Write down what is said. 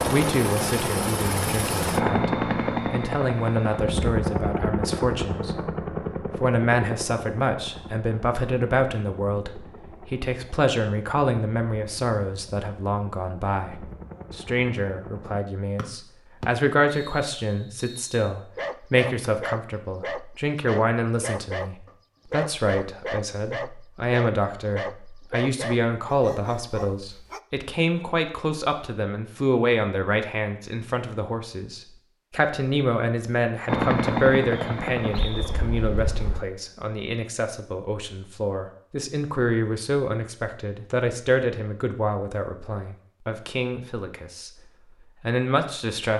We two will sit here eating and drinking and telling one another stories about our misfortunes. For when a man has suffered much and been buffeted about in the world, he takes pleasure in recalling the memory of sorrows that have long gone by. Stranger, replied Eumaeus, as regards your question, sit still, make yourself comfortable, drink your wine and listen to me. That's right, I said. I am a doctor. I used to be on call at the hospitals. It came quite close up to them and flew away on their right hands in front of the horses. Captain Nemo and his men had come to bury their companion in this communal resting place on the inaccessible ocean floor. This inquiry was so unexpected that I stared at him a good while without replying. Of King Phylacus. And in much distress